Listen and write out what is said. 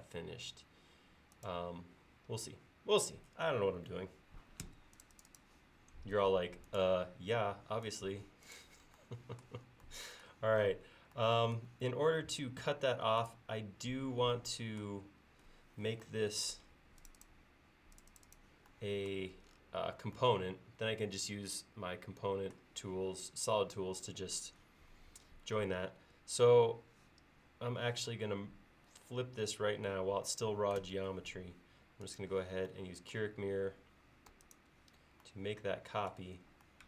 finished. We'll see. We'll see. I don't know what I'm doing. You're all like, yeah, obviously. All right. In order to cut that off, I do want to make this a component. Then I can just use my component tools, solid tools, to just join that. So I'm actually going to flip this right now while it's still raw geometry. I'm just going to go ahead and use Curic Mirror to make that copy.